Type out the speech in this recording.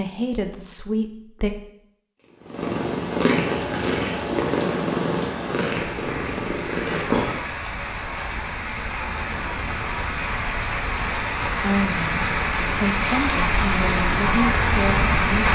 I hated the sweet, thick and something in the wouldn't scale